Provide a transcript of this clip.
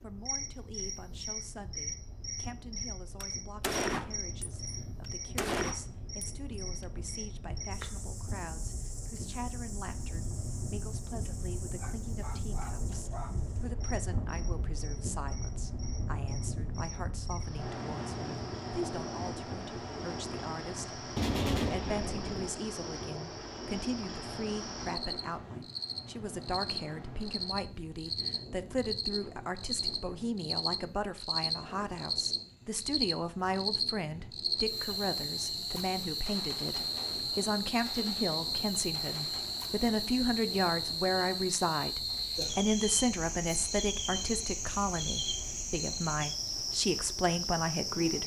From morn till eve on show Sunday, Campton Hill is always blocked by the carriages of the curious, and studios are besieged by fashionable crowds whose chatter and laughter mingles pleasantly with the clinking of teacups. For the present I will preserve silence, I answered, my heart softening towards her. Please don't alter it, urged the artist, advancing to his easel again, continued the free, rapid outline. She was a dark-haired, pink-and-white beauty that flitted through artistic bohemia like a butterfly in a hothouse. The studio of my old friend, Dick Carruthers, the man who painted it, is on Campton Hill, Kensington, within a few hundred yards where I reside, and in the center of an aesthetic artistic colony. Think of mine, she explained when I had greeted